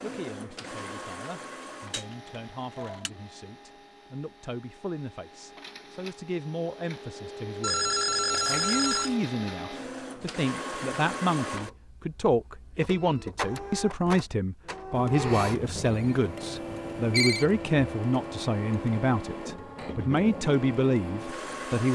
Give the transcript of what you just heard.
"Look here, Mr. Toby Tyler," and Ben turned half around in his seat and looked Toby full in the face, so as to give more emphasis to his words. "Are you heathen enough to think that monkey could talk if he wanted to?" He surprised him by his way of selling goods, though he was very careful not to say anything about it, but made Toby believe that he